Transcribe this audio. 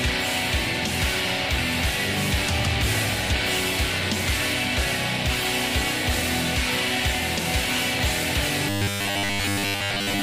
(no speech)